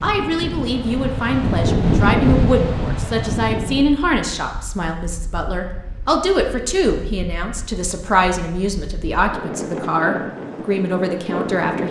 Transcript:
I really believe you would find pleasure in driving a wooden horse, such as I have seen in harness shops, smiled Mrs. Butler. I'll do it for 2, he announced, to the surprise and amusement of the occupants of the car. Agreement over the counter after